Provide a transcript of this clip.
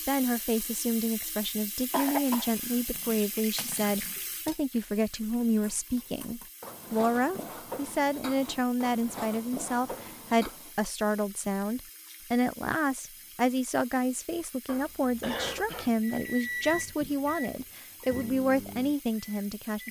Then her face assumed an expression of dignity, and gently but gravely she said, "I think you forget to whom you are speaking." "Laura?" he said, in a tone that, in spite of himself, had a startled sound. And at last, as he saw Guy's face looking upwards, it struck him that it was just what he wanted. It would be worth anything to him to catch a